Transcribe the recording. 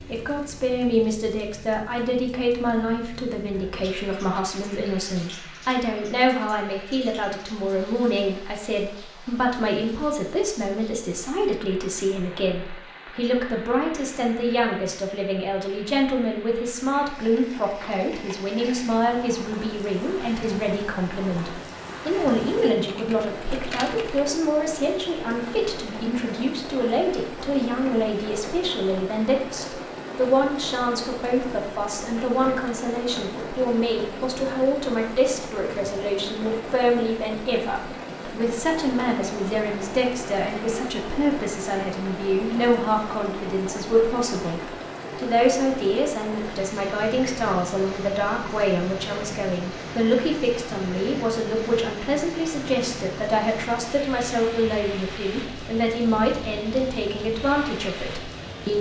If God spare me, Mr. Dexter, I dedicate my life to the vindication of my husband's innocence. I don't know how I may feel about it tomorrow morning, I said, but my impulse at this moment is decidedly to see him again. He looked the brightest and the youngest of living elderly gentlemen, with his smart blue frock coat, his winning smile, his ruby ring, and his ready compliment. In all England you could not have picked out a person more essentially unfit to be introduced to a young lady especially, than Dexter. The one chance for both of us, and the one consolation for poor me, was to hold to my desperate resolution more firmly than ever. With such a man as Miserrimus Dexter, and with such a purpose as I had in view, no half-confidences were possible. To those ideas I looked as my guiding stars along the dark way on which I was going. The look he fixed on me was a look which unpleasantly suggested that I had trusted myself alone with him, and that he might end in taking advantage of it.